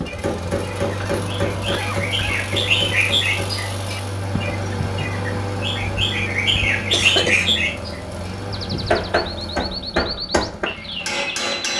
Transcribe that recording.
(no speech)